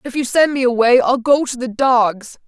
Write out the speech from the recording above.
If you send me away, I'll go to the dogs.